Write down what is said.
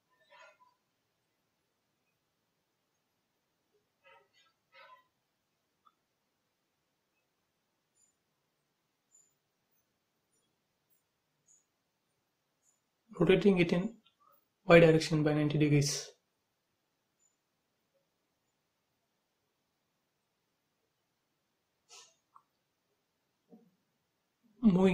rotating it in y direction by 90 degrees. Moving